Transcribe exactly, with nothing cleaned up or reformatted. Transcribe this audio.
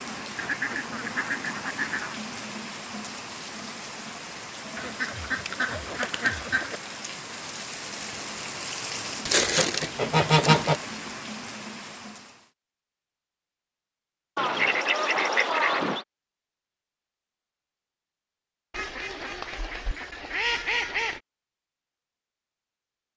(no speech)